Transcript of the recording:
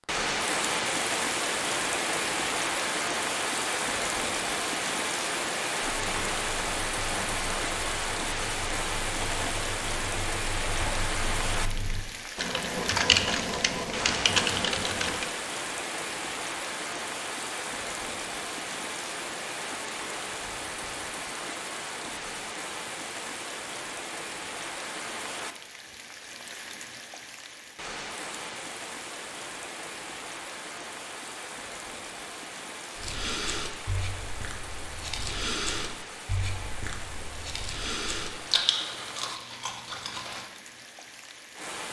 (no speech)